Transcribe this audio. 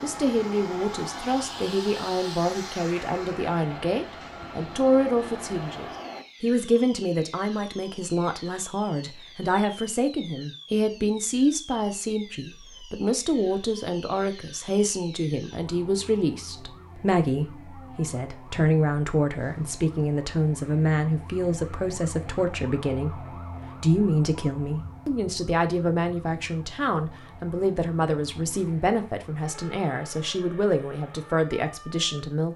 Mr. Henry Waters thrust the heavy iron bar he carried under the iron gate and tore it off its hinges. He was given to me that I might make his lot less hard, and I have forsaken him. He had been seized by a sentry, but Mr. Waters and Oricus hastened to him, and he was released. "Maggie," he said, turning round toward her and speaking in the tones of a man who feels a process of torture beginning, "do you mean to kill me?" Convinced to the idea of a manufacturing town, and believed that her mother was receiving benefit from Heston air, so she would willingly have deferred the expedition to Milton.